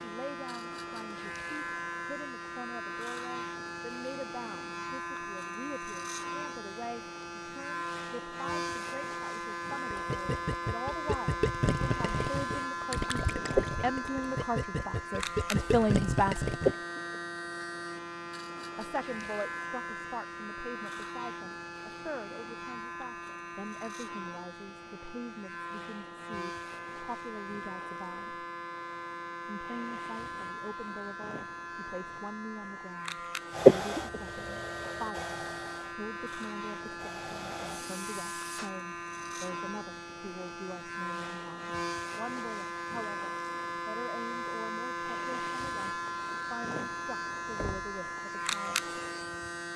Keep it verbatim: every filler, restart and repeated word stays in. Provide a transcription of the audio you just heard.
lay down and climbed his feet, hid in the corner of a doorway, then made a bound, disappeared, reappeared, scrambled away, returned, replied to the great shout with his summoning word, but all the while, he went on pillaging the cartridge, emptying the cartridge boxes, and filling his basket. A second bullet struck a spark from the pavement beside him, a third overturned his basket. Then everything rises, the pavements begin to seethe, popular readouts abound. In plain sight on the open boulevard, he placed one knee on the ground, waited a second, followed, told the commander of the station, and turned away, saying, "There's another who will do us no more harm." One bullet, however, better aimed or more calculated than the rest, finally struck the rear of the wrist of the child.